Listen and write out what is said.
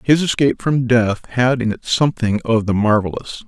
His escape from death had in it something of the marvelous.